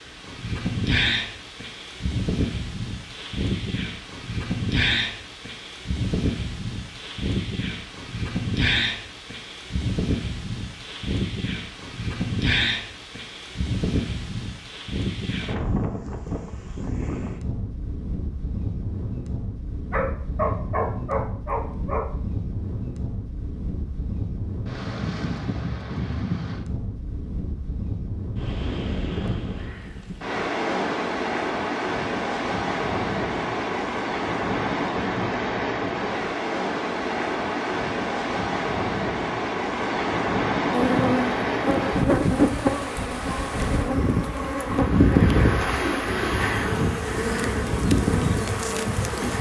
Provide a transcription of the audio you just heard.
(no speech)